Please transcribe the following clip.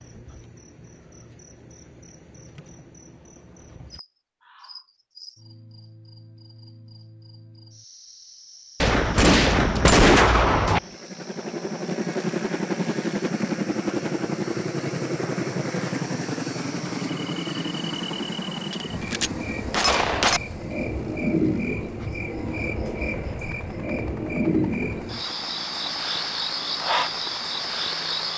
(no speech)